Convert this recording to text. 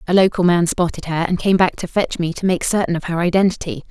A local man spotted her and came back to fetch me to make certain of her identity.